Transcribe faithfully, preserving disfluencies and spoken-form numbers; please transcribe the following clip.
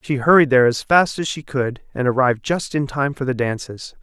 She hurried there as fast as she could and arrived just in time for the dances.